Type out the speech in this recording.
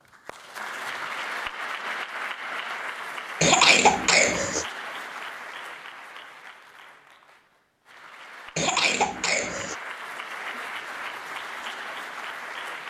(no speech)